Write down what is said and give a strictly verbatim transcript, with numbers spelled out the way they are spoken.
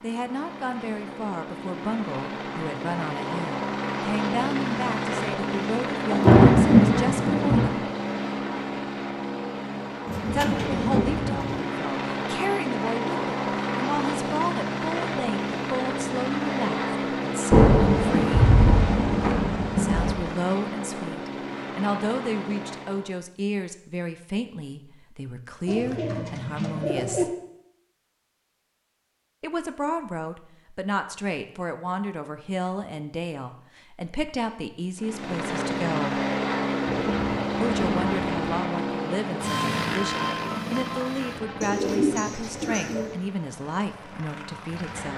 They had not gone very far before Bungle, who had run on ahead, came bounding back to say that the road of young oxen was just before them. Suddenly the whole leaf toppled and fell, carrying the boy with it, and while he sprawled at full length, the fold slowly relaxed and settled free. The sounds were low and sweet, and although they reached Ojo's ears very faintly, they were clear and harmonious. It was a broad road, but not straight, for it wandered over hill and dale, and picked out the easiest places to go. Ojo wondered how long one could live in such a condition, and if the leaf would gradually sap his strength and even his life in order to feed itself.